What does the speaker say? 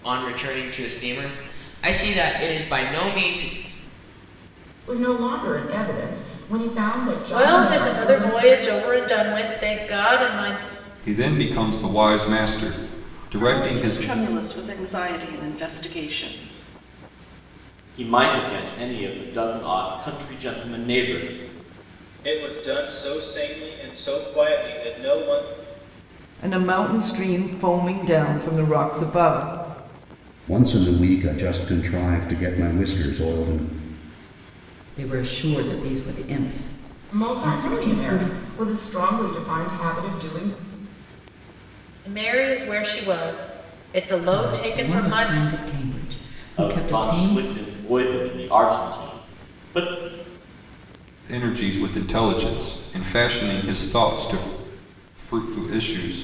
on returning to a steamer, I see that it is by no means was no longer in evidence when he found that John... Well, there's another voyage over and done with, thank God, and He then becomes the wise master, directing his... tremulous with anxiety and investigation. He might have been any of the dozen-odd country gentlemen neighbors. It was done so sanely and so quietly that no one... And a mountain stream foaming down from the rocks above. Once in a week I just contrived to get my whiskers oiled and... They were assured that these were the imps. Multi-millionaire with a strongly defined habit of doing... Mary is where she was. It's a load taken from my... At Cambridge, who kept Von Schlichten's boyhood in the Argentine. But... Energies with intelligence, and fashioning his thoughts to fruitful issues.